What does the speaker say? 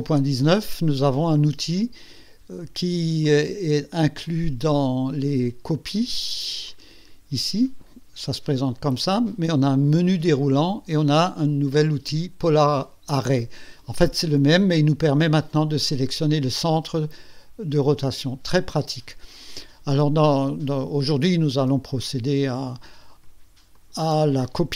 0.19, nous avons un outil qui est inclus dans les copies. Ici, ça se présente comme ça, mais on a un menu déroulant et on a un nouvel outil Polar Array. En fait, c'est le même, mais il nous permet maintenant de sélectionner le centre de rotation. Très pratique. Alors, aujourd'hui, nous allons procéder à la copie